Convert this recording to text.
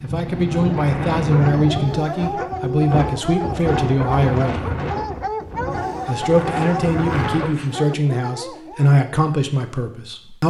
If I could be joined by 1,000 when I reach Kentucky, I believe I could sweep and fair to the Ohio River. I strove to entertain you and keep you from searching the house, and I accomplished my purpose.